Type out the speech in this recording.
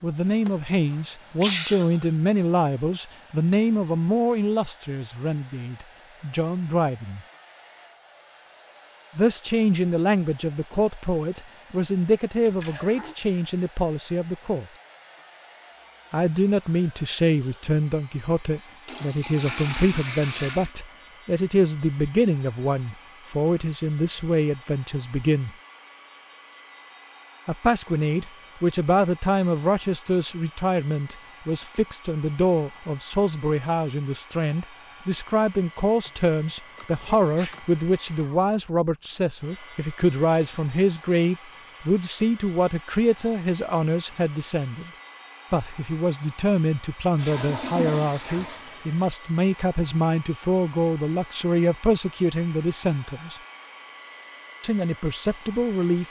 with the name of Haines was joined in many libels the name of a more illustrious renegade, John Dryden. This change in the language of the court poet was indicative of a great change in the policy of the court. "I do not mean to say," returned Don Quixote, "that it is a complete adventure, but that it is the beginning of one, for it is in this way adventures begin." A pasquinade, which about the time of Rochester's retirement was fixed on the door of Salisbury House in the Strand, described in coarse terms the horror with which the wise Robert Cecil, if he could rise from his grave, would see to what a creature his honours had descended. But if he was determined to plunder the hierarchy, he must make up his mind to forego the luxury of persecuting the dissenters. Any perceptible relief